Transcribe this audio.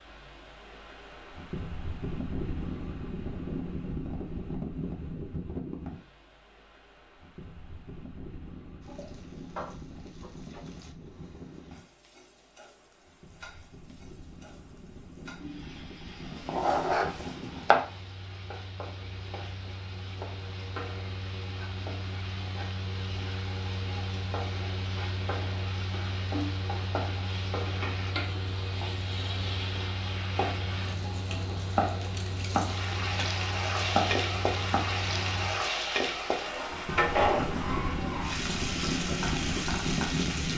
(no speech)